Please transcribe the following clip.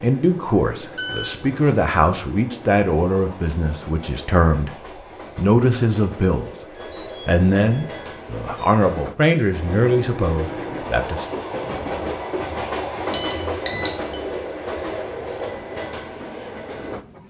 In due course, the Speaker of the House reached that order of business which is termed notices of bills, and then the Honorable Rangers nearly supposed that